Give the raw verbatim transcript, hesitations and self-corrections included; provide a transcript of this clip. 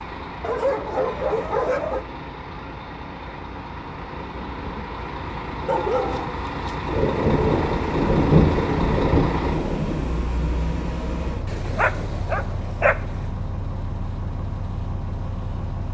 (no speech)